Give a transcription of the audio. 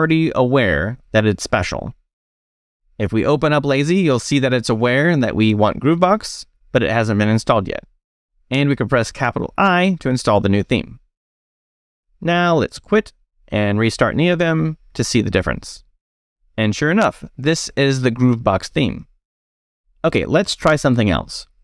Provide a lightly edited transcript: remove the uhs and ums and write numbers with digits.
already aware that it's special. If we open up Lazy, you'll see that it's aware and that we want Groovebox, but it hasn't been installed yet. And we can press I to install the new theme. Now let's quit and restart NeoVim to see the difference. And sure enough, this is the Groovebox theme. Okay, let's try something else.